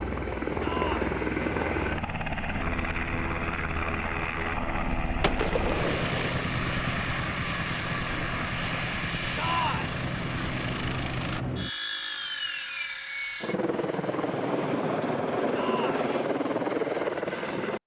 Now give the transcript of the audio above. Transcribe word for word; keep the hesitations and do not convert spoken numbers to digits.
(no speech)